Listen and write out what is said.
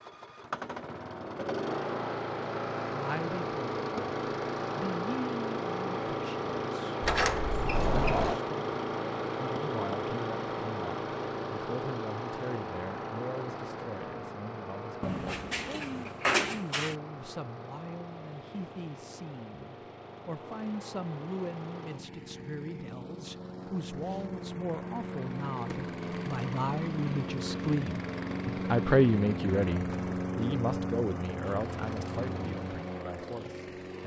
Mighty Limitations. Meanwhile, King Arthur came back, and told him while he tarried there, Eorl was destroyed, saying with all his people, "Go and rove some wild and heathy scene, or find some ruin midst its dreary dells, whose walls more awful nod by thy religious gleam. I pray you make you ready. Ye must go with me, or else I must fight with you and bring you by force.